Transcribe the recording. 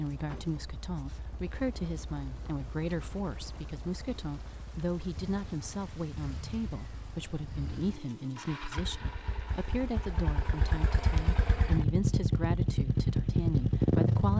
in regard to Mousqueton recurred to his mind, and with greater force, because Mousqueton, though he did not himself wait on the table, which would have been beneath him in his new position, appeared at the door from time to time, and evinced his gratitude to D'Artagnan by the quality